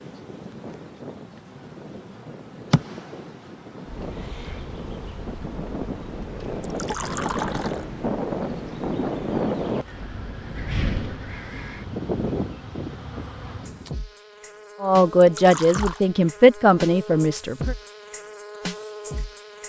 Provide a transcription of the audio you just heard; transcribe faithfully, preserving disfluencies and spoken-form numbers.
All good judges would think him fit company for Mister Per.